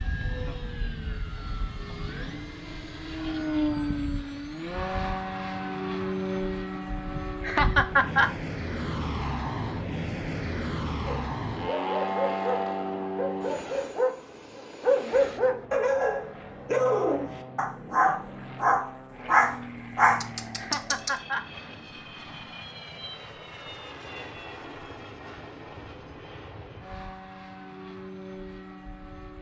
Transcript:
(no speech)